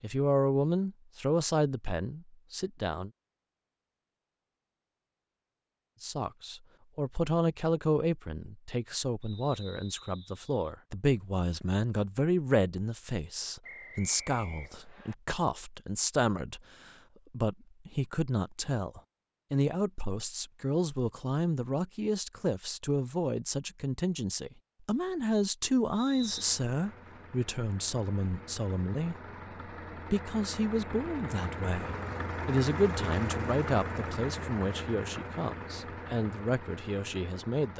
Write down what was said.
If you are a woman, throw aside the pen, sit down, socks, or put on a calico apron, take soap and water and scrub the floor." The big wise man got very red in the face, and scowled, and coughed, and stammered, but he could not tell. In the outposts, girls will climb the rockiest cliffs to avoid such a contingency. "A man has 2 eyes, sir," returned Solomon solemnly, "because he was born that way." It is a good time to write up the place from which he or she comes, and the record he or she has made